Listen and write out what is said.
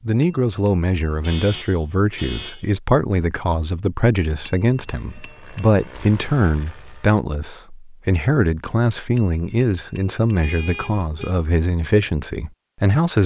The Negro's low measure of industrial virtues is partly the cause of the prejudice against him. But, in turn, doubtless, inherited class feeling is in some measure the cause of his inefficiency. And House's